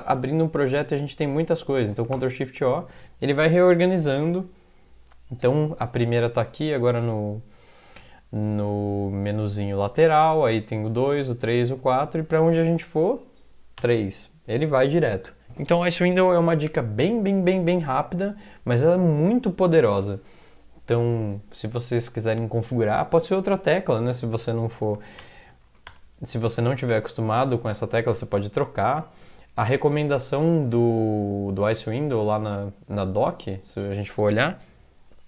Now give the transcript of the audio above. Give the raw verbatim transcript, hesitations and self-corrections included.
abrindo um projeto a gente tem muitas coisas, então control shift O, ele vai reorganizando. Então a primeira está aqui, agora no, no menuzinho lateral, aí tem o dois, o três, o quatro, e para onde a gente for, três, ele vai direto. Então o Ice Window é uma dica bem, bem, bem, bem rápida, mas ela é muito poderosa. Então, se vocês quiserem configurar, pode ser outra tecla, né? Se você não for, se você não tiver acostumado com essa tecla, você pode trocar. A recomendação do, do Ice Window lá na, na doc, se a gente for olhar,